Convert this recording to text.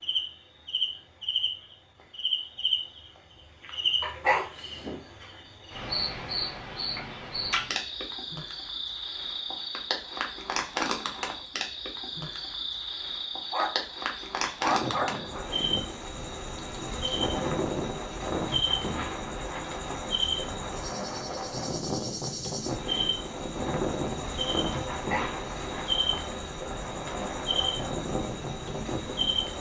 (no speech)